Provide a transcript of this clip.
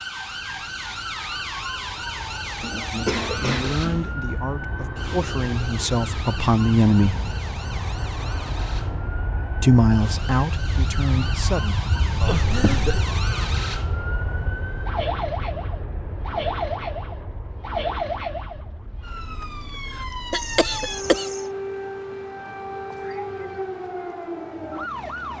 He learned the art of quartering himself upon the enemy. 2 miles out, he turned suddenly.